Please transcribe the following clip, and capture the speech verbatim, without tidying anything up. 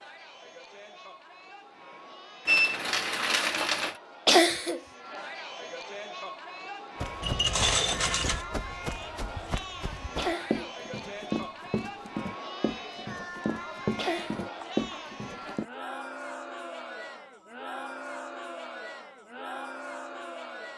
(no speech)